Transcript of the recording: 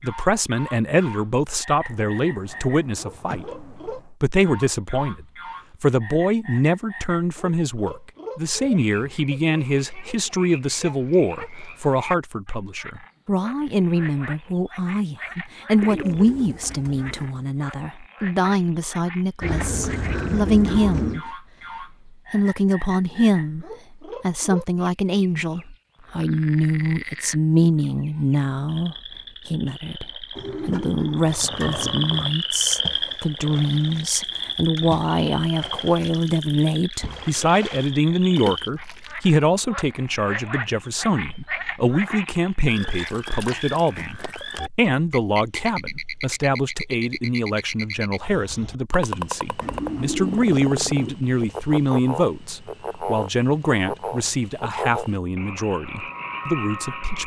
The pressman and editor both stopped their labors to witness a fight. But they were disappointed, for the boy never turned from his work. The same year, he began his History of the Civil War for a Hartford publisher. Try and remember who I am and what we used to mean to one another. Dying beside Nicholas, loving him, and looking upon him as something like an angel. I knew its meaning now, he muttered, and the restless nights, the dreams, and why I have quailed of late. Beside editing the New Yorker, he had also taken charge of the Jeffersonian, a weekly campaign paper published at Albany, and the Log Cabin, established to aid in the election of General Harrison to the presidency. Mr. Greeley received nearly 3 million votes, while General Grant received a 500,000 majority. The roots of